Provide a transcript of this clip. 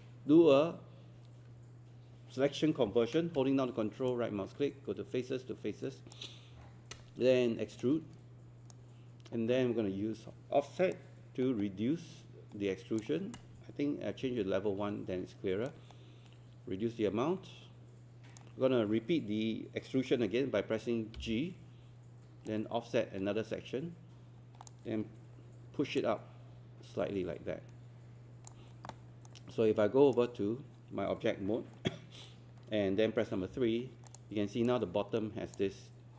Do a selection conversion, holding down the control, right mouse click, go to faces, then extrude, and then we're going to use offset to reduce the extrusion. I think I change it to level 1, then it's clearer. Reduce the amount. We're going to repeat the extrusion again by pressing G, then offset another section, then push it up slightly like that. So if I go over to my object mode and then press number 3, you can see now the bottom has this